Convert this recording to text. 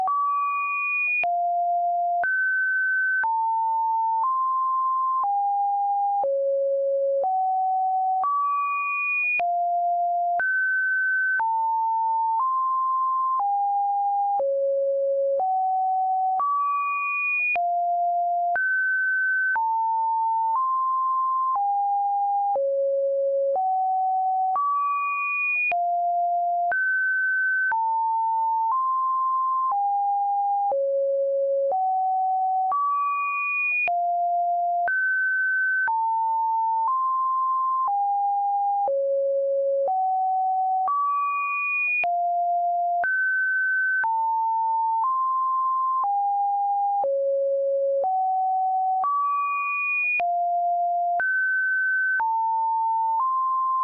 (no speech)